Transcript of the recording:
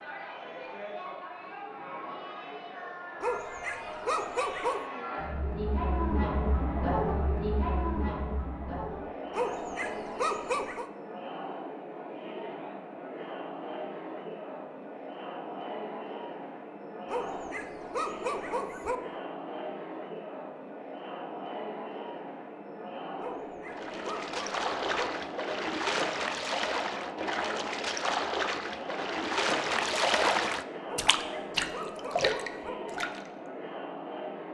(no speech)